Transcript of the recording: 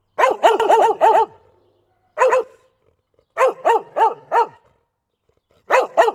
(no speech)